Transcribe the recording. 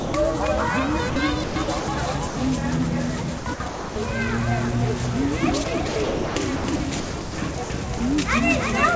(no speech)